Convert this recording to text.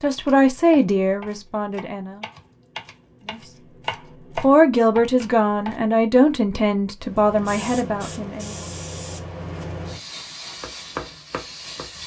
Just what I say, dear, responded Anna. Yes. Poor Gilbert is gone, and I don't intend to bother my head about him anymore.